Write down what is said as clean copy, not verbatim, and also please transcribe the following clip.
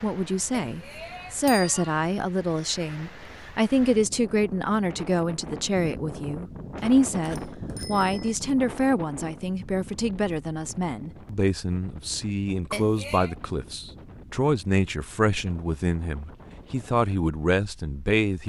What would you say?" "Sir," said I, a little ashamed, "I think it is too great an honor to go into the chariot with you." And he said, "Why, these tender fair ones, I think, bear fatigue better than us men." Basin of sea enclosed by the cliffs. Troy's nature freshened within him. He thought he would rest and bathe.